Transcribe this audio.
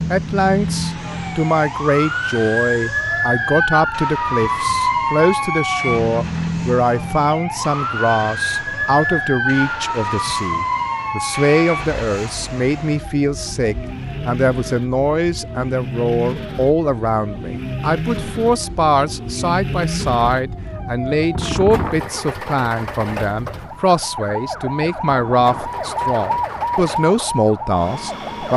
At length, to my great joy, I got up to the cliffs, close to the shore, where I found some grass out of the reach of the sea. The sway of the earth made me feel sick, and there was a noise and a roar all around me. I put 4 spars side by side and laid short bits of plank on them crossways to make my raft strong. It was no small task,